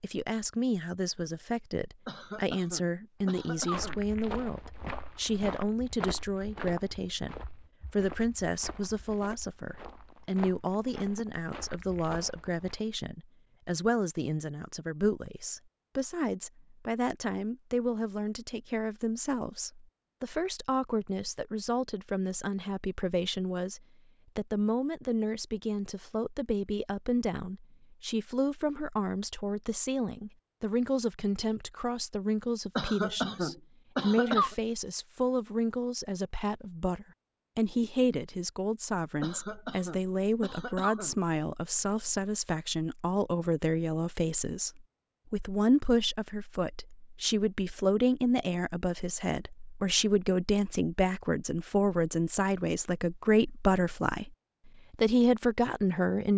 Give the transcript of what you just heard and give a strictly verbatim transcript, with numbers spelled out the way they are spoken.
If you ask me how this was effected, I answer in the easiest way in the world. She had only to destroy gravitation, for the princess was a philosopher and knew all the ins and outs of the laws of gravitation, as well as the ins and outs of her bootlace. Besides, by that time, they will have learned to take care of themselves. The first awkwardness that resulted from this unhappy privation was that the moment the nurse began to float the baby up and down, she flew from her arms toward the ceiling. The wrinkles of contempt crossed the wrinkles of peevishness, and made her face as full of wrinkles as a pat of butter. And he hated his gold sovereigns as they lay with a broad smile of self-satisfaction all over their yellow faces. With one push of her foot, she would be floating in the air above his head, or she would go dancing backwards and forwards and sideways like a great butterfly. That he had forgotten her in